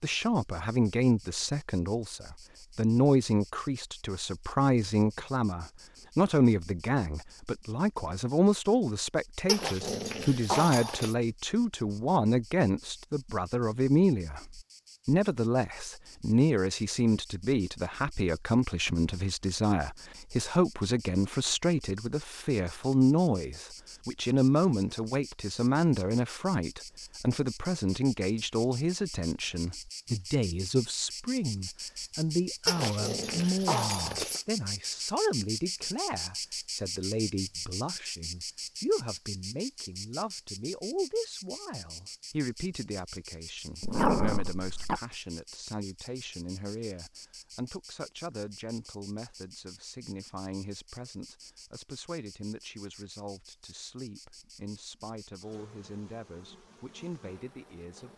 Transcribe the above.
The sharper having gained the second also, the noise increased to a surprising clamour, not only of the gang, but likewise of almost all the spectators, who desired to lay 2 to 1 against the brother of Emilia. Nevertheless, near as he seemed to be to the happy accomplishment of his desire, his hope was again frustrated with a fearful noise, which in a moment awaked his Amanda in a fright, and for the present engaged all his attention. The day is of spring, and the hour morn. Then I solemnly declare, said the lady, blushing, you have been making love to me all this while. He repeated the application, murmured a most passionate salutation in her ear, and took such other gentle methods of signifying his presence as persuaded him that she was resolved to sleep, in spite of all his endeavours, which invaded the ears of